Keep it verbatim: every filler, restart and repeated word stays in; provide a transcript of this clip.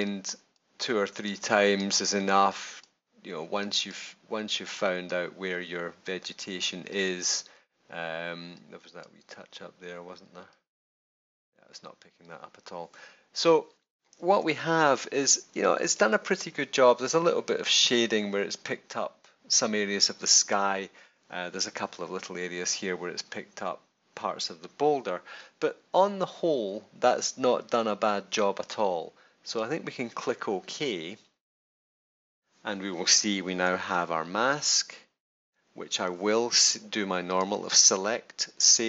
and two or three times is enough. You know, once you've once you've found out where your vegetation is. Um, there was that wee touch up there, wasn't there? Yeah, it's not picking that up at all. So what we have is, you know, it's done a pretty good job. There's a little bit of shading where it's picked up some areas of the sky. Uh, there's a couple of little areas here where it's picked up parts of the boulder. But on the whole, that's not done a bad job at all. So I think we can click OK. And we will see we now have our mask, which I will do my normal of select, save.